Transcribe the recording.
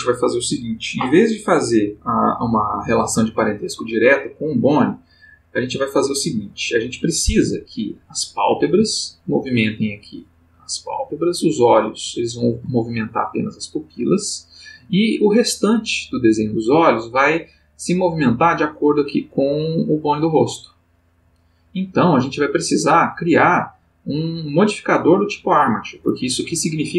vai fazer o seguinte: em vez de fazer uma relação de parentesco direta com o Bone, a gente vai fazer o seguinte: a gente precisa que as pálpebras movimentem aqui as pálpebras, os olhos eles vão movimentar apenas as pupilas, e o restante do desenho dos olhos vai se movimentar de acordo aqui com o Bone do rosto. Então a gente vai precisar criar um modificador do tipo Armature, porque isso aqui significa